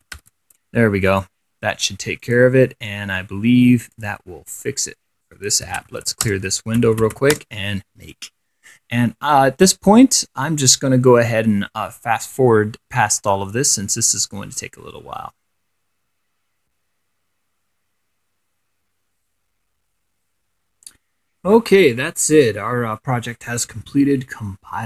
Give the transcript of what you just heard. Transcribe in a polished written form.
There we go. That should take care of it, and I believe that will fix it for this app. Let's clear this window real quick and make. And at this point, I'm just going to go ahead and fast forward past all of this, since this is going to take a little while. Okay, that's it. Our project has completed compiling.